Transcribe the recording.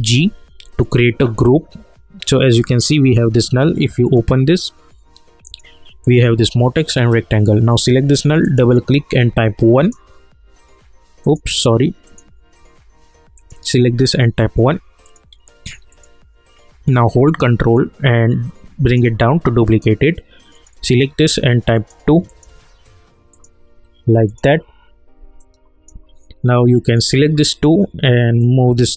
G to create a group. So as you can see, we have this null. If you open this, we have this mutex and rectangle. Now select this null, double click and type 1. Oops, sorry. Select this and type 1. Now hold Control and bring it down to duplicate it. Select this and type 2, like that. Now you can select this 2 and move this